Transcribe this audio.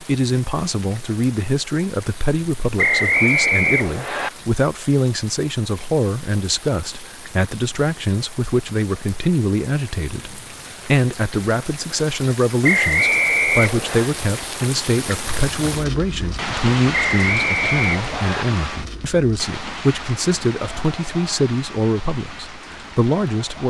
It is impossible to read the history of the petty republics of Greece and Italy without feeling sensations of horror and disgust at the distractions with which they were continually agitated, and at the rapid succession of revolutions by which they were kept in a state of perpetual vibration between the extremes of tyranny and anarchy. The Confederacy, which consisted of 23 cities or republics, the largest were